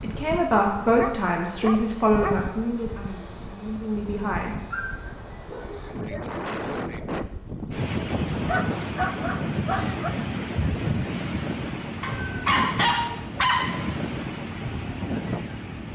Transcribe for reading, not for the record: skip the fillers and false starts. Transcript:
It came about both times through his following up wounded animals and leaving me behind.